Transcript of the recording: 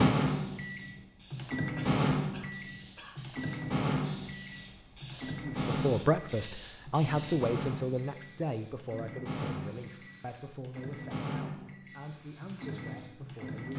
Before breakfast, I had to wait until the next day before I could obtain relief. Read before they were sent out, and the answers read before they were